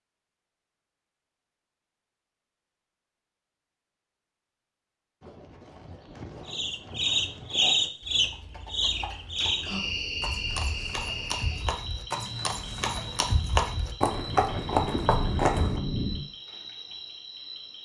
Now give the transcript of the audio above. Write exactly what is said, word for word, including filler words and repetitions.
(no speech)